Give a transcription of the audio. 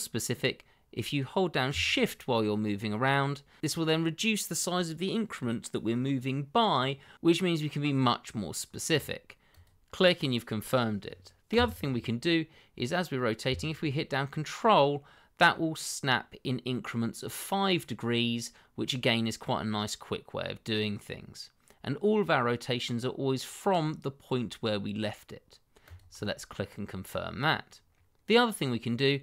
specific, if you hold down Shift while you're moving around, this will then reduce the size of the increment that we're moving by, which means we can be much more specific. Click and you've confirmed it. The other thing we can do is, as we're rotating, if we hit down Control, that will snap in increments of 5 degrees, which again is quite a nice quick way of doing things. And all of our rotations are always from the point where we left it. So let's click and confirm that. The other thing we can do